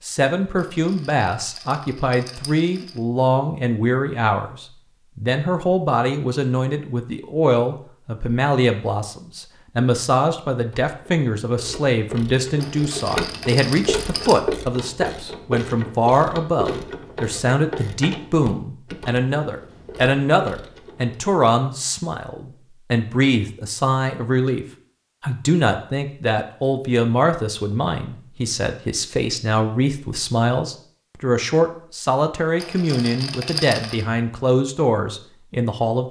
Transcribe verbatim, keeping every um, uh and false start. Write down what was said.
Seven perfumed baths occupied three long and weary hours. Then her whole body was anointed with the oil of pimalia blossoms and massaged by the deft fingers of a slave from distant Dusar. They had reached the foot of the steps when from far above there sounded a deep boom, and another, and another, and Turan smiled and breathed a sigh of relief. "I do not think that Olvia Marthis would mind," he said, his face now wreathed with smiles, after a short solitary communion with the dead behind closed doors in the Hall of